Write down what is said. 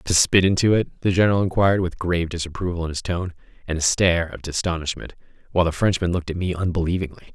"To spit into it?" the general inquired with grave disapproval in his tone and a stare of astonishment, while the Frenchman looked at me unbelievingly.